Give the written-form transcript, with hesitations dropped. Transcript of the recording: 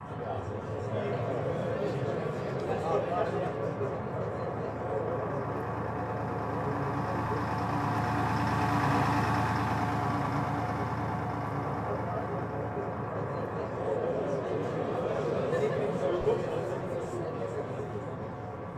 (no speech)